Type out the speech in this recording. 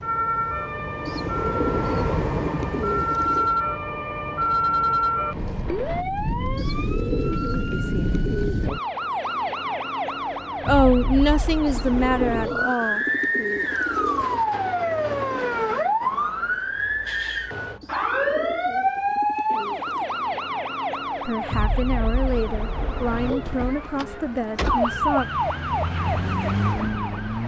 Oh, nothing is the matter at all. Half an hour later, lying prone across the bed, he saw